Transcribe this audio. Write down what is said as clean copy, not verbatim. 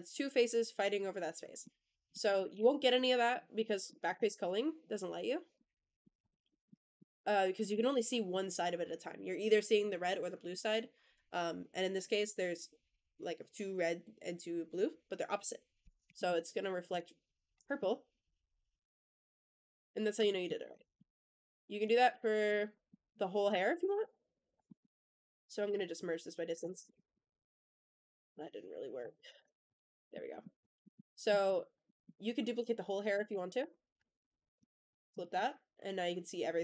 It's two faces fighting over that space. So you won't get any of that because backface culling doesn't let you. Because you can only see one side of it at a time. You're either seeing the red or the blue side. And in this case, there's like 2 red and 2 blue, but they're opposite. So it's going to reflect purple. And that's how you know you did it right. You can do that for the whole hair if you want. So I'm going to just merge this by distance. That didn't really work. There we go. So you can duplicate the whole hair if you want to. Flip that, and now you can see everything.